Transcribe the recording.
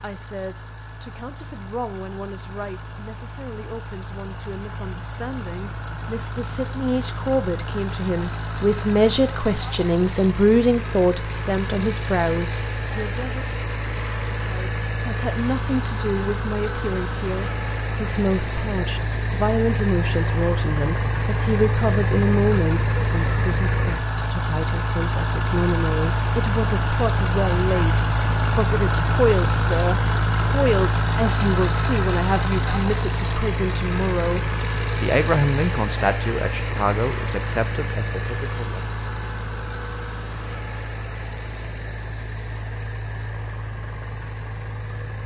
I said, "To counterfeit wrong when one is right necessarily opens one to a misunderstanding." Mr. Sidney H. Corbett came to him with measured questionings and brooding thought stamped on his brows. "Your brother has had nothing to do with my appearance here." His mouth parched, violent emotions wrought in him, but he recovered in a moment and did his best to hide his sense of ignominy. "It was a plot well laid, but it is foiled, sir, foiled, as you will see when I have you committed to prison to morrow." The Abraham Lincoln statue at Chicago is accepted as the typical replica.